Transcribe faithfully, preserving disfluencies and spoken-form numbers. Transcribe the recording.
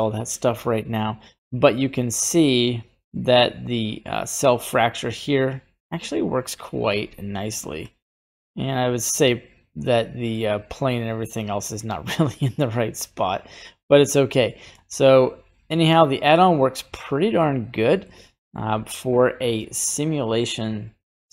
all that stuff right now. But you can see that the uh, self-fracture here actually works quite nicely. And I would say that the uh, plane and everything else is not really in the right spot, but it's okay. So anyhow, the add-on works pretty darn good uh, for a simulation